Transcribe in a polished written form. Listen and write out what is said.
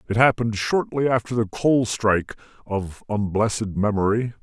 It happened shortly after the coal strike of unblessed memory.